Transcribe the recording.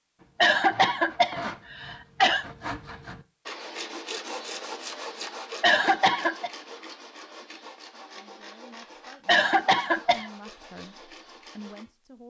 And then next part, we took a bus to Mombasa and went to